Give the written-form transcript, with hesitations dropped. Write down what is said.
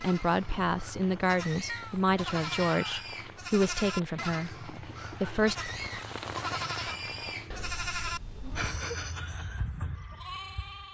and broad paths in the gardens reminded her of George, who was taken from her. The first